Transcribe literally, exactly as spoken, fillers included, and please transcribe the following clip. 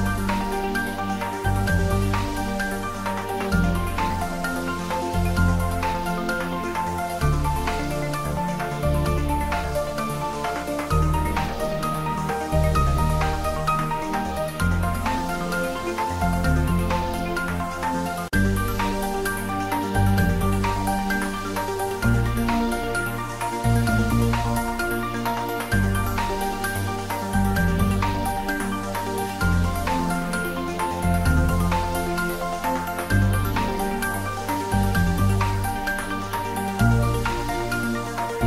(no speech)